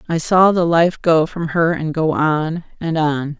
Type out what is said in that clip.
I saw the life go from her and go on and on.